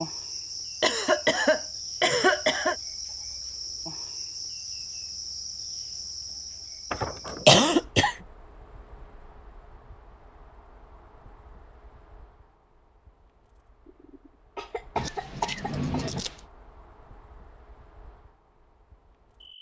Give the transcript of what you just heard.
(no speech)